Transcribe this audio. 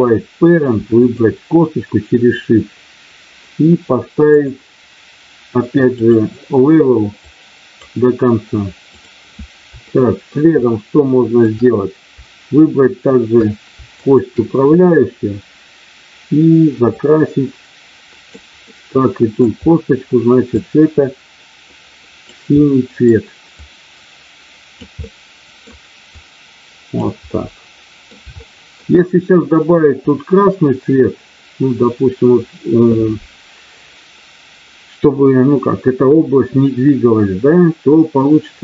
White Parent, выбрать косточку через Shift и поставить опять же level до конца. Так, следом что можно сделать? Выбрать также кость управляющая и закрасить, как и ту косточку, значит это синий цвет. Вот так. Если сейчас добавить тут красный цвет, ну допустим, вот, чтобы, ну как, эта область не двигалась, да, то получится